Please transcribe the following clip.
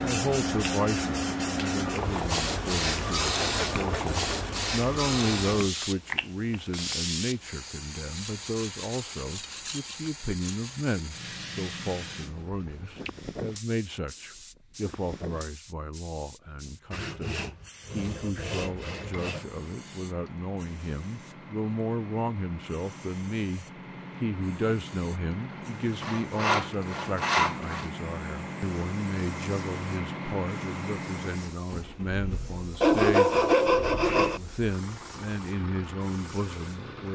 Not only those which reason and nature condemn, but those also which the opinion of men, so false and erroneous, have made such, if authorized by law and custom. He who shall judge of it without knowing him will more wrong himself than me. He who does know him gives me all the satisfaction I desire. Everyone may juggle his part and represent an honest man upon the stage, but within and in his own bosom